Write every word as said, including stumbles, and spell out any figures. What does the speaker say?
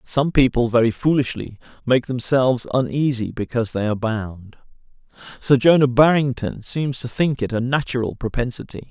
Some people very foolishly make themselves uneasy because they are bound. Sir Jonah Barrington seems to think it a natural propensity.